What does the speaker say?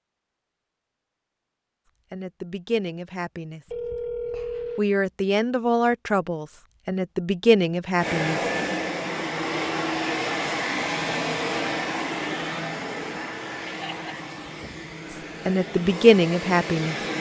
and at the beginning of happiness. We are at the end of all our troubles, and at the beginning of happiness. And at the beginning of happiness.